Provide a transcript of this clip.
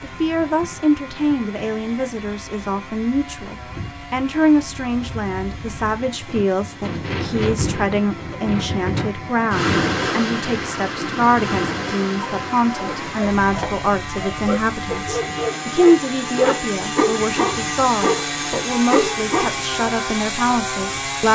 The fear thus entertained of alien visitors is often mutual. Entering a strange land, the savage feels that he is treading enchanted ground, and he takes steps to guard against the demons that haunt it and the magical arts of its inhabitants. The kings of Ethiopia were worshipped as gods, but were mostly kept shut up in their palaces.